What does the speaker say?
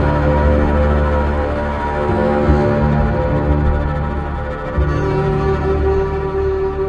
(no speech)